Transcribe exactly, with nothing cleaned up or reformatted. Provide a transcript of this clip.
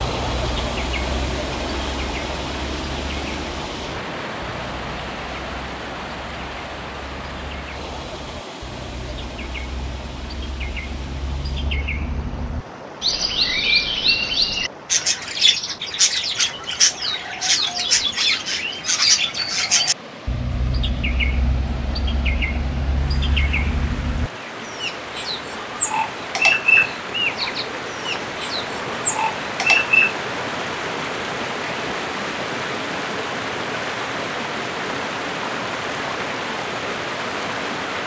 (no speech)